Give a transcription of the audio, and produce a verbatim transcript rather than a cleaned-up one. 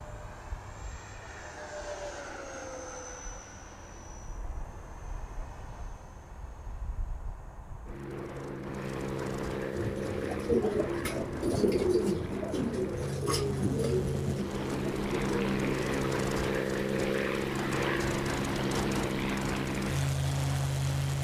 (no speech)